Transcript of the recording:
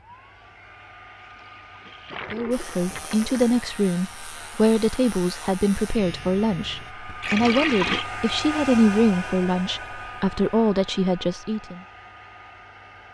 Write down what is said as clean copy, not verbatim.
I whispered into the next room, where the tables had been prepared for lunch, and I wondered if she had any room for lunch after all that she had just eaten.